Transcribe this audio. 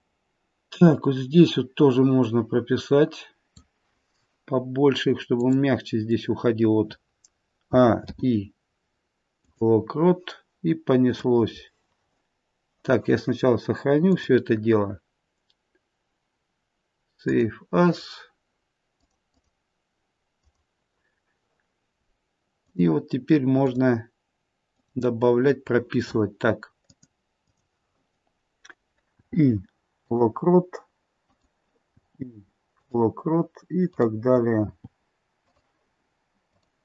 Так, вот здесь вот тоже можно прописать побольше их, чтобы он мягче здесь уходил. Вот А и локрот, и понеслось. Так, я сначала сохраню все это дело. Save as. И вот теперь можно добавлять, прописывать. Так. И локрот, и так далее.